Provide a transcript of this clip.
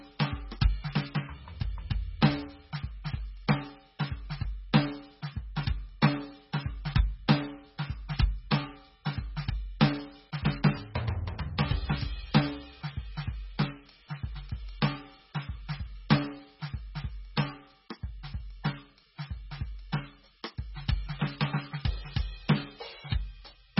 (no speech)